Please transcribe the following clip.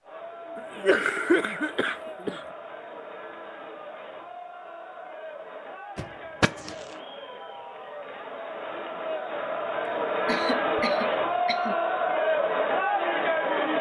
(no speech)